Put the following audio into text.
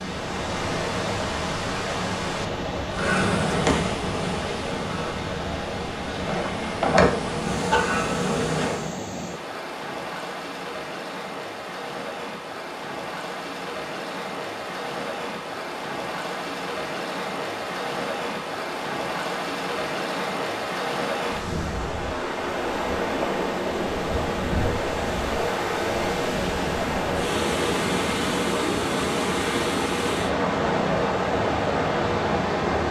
(no speech)